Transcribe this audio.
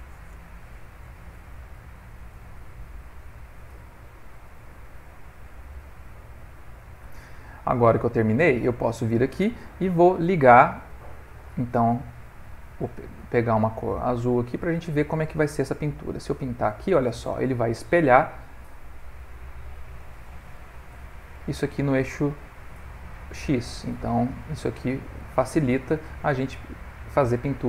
Agora que eu terminei, eu posso vir aqui e vou ligar. Então, vou pegar uma cor azul aqui para a gente ver como é que vai ser essa pintura. Se eu pintar aqui, olha só, ele vai espelhar isso aqui no eixo X. Então, isso aqui facilita a gente fazer pintura